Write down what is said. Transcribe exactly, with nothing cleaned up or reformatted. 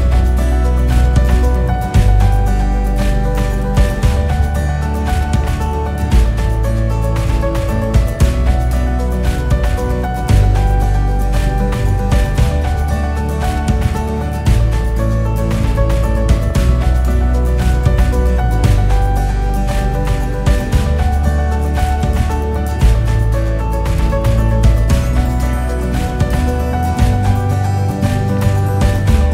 (no speech)